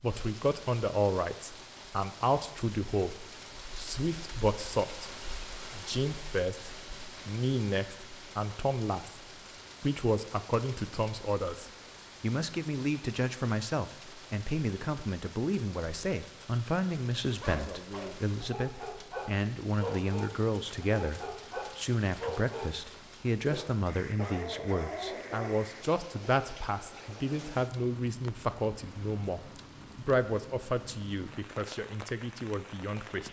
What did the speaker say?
but we got under all right, and out through the hole. Swift but soft. Jean first, me next, and Tom last, which was according to Tom's orders. You must give me leave to judge for myself, and pay me the compliment of believing what I say. On finding Mrs. Bennet, Elizabeth, and one of the younger girls together, soon after breakfast, he addressed the mother in these words. I was just to that pass I didn't have no reasoning faculty no more. Bribe was offered to you because your integrity was beyond question.